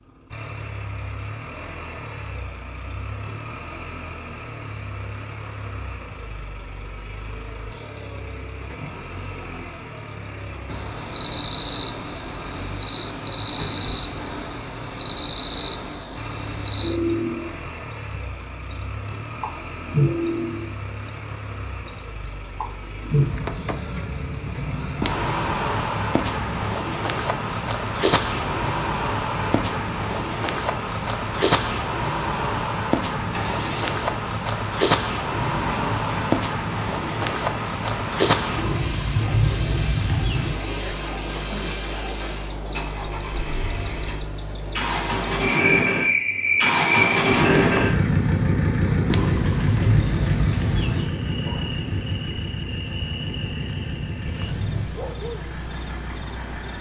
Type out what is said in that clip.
(no speech)